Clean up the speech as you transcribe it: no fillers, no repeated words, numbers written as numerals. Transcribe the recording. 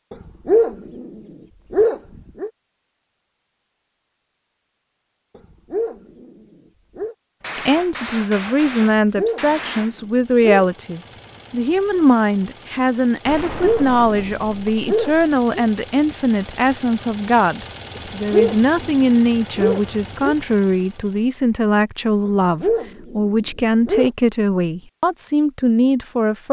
Entities of reason and abstractions with realities. The human mind has an adequate knowledge of the eternal and infinite essence of God. There is nothing in nature which is contrary to this intellectual love, or which can take it away. It does not seem to need for a